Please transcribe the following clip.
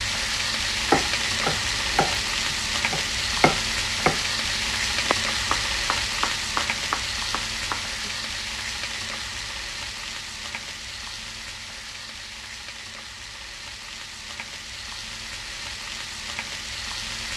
(no speech)